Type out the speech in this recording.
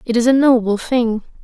It is a noble thing.